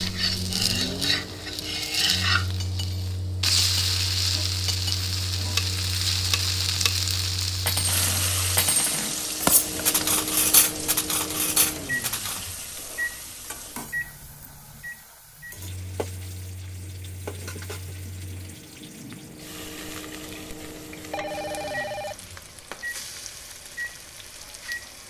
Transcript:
(no speech)